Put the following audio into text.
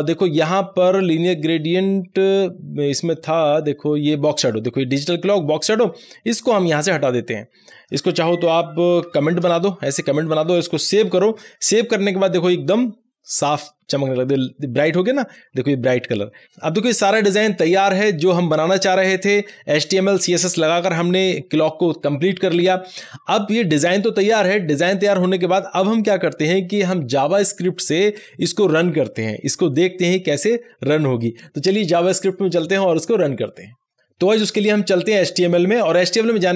देखो यहाँ पर लीनियर ग्रेडियंट इसमें था, देखो ये बॉक्स शैडो, देखो ये डिजिटल क्लॉक बॉक्स शैडो, इसको हम यहाँ से हटा देते हैं। इसको चाहो तो आप कमेंट बना दो, ऐसे कमेंट बना दो, इसको सेव करो। सेव करने के बाद देखो एकदम साफ चमकने लग, ब्राइट हो गया ना, देखो ये ब्राइट कलर। अब देखो ये सारा डिजाइन तैयार है जो हम बनाना चाह रहे थे। HTML CSS लगाकर हमने क्लॉक को कंप्लीट कर लिया। अब ये डिजाइन तो तैयार है। डिजाइन तैयार होने के बाद अब हम क्या करते हैं कि हम जावास्क्रिप्ट से इसको रन करते हैं, इसको देखते हैं कैसे रन होगी। तो चलिए जावास्क्रिप्ट में चलते हैं और उसको रन करते हैं। तो आज उसके लिए हम चलते हैं HTML में, और HTML में जाने